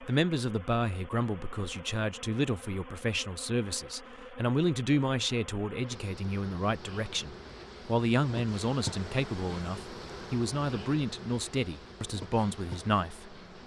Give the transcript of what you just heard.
The members of the bar here grumble because you charge too little for your professional services, and I'm willing to do my share toward educating you in the right direction. While the young man was honest and capable enough, he was neither brilliant nor steady, just as Bonds with his knife.